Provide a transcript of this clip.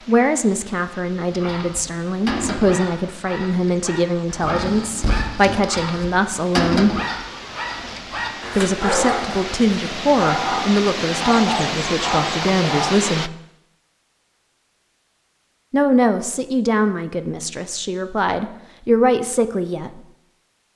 "Where is Miss Catherine?" I demanded sternly, supposing I could frighten him into giving intelligence by catching him thus alone. There was a perceptible tinge of horror in the look of astonishment with which Dr. Danvers listened. "No, no, sit you down, my good mistress," she replied. "You're right sickly yet."